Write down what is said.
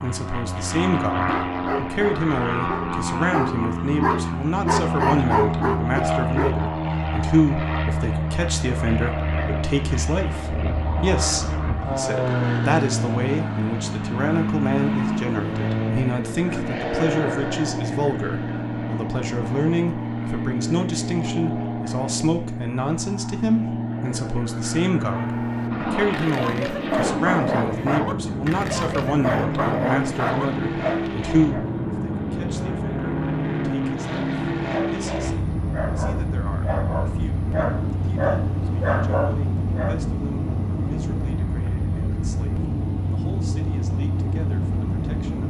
and suppose the same God, who carried him away to surround him with neighbors, will not suffer one man to be the master of another, and who, if they could catch the offender, would take his life. Yes, he said, that is the way in which the tyrannical man is generated. May not think that the pleasure of riches is vulgar, while the pleasure of learning, if it brings no distinction, is all smoke and nonsense to him. And suppose the same God, who carried him away to surround him with neighbors, will not suffer one man to be the master of another, and who, if they could catch the offender, would take his life. This is see that there are few people, speaking generally, the best of them, miserably degraded and enslaved. The whole city is laid together for the protection of